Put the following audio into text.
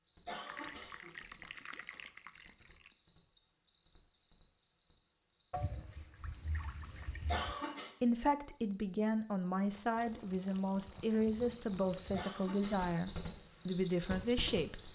In fact, it began on my side with the most irresistible physical desire to be differently shaped.